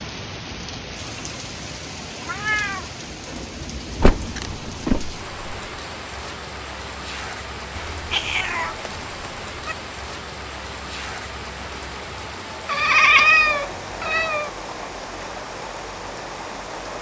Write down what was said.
(no speech)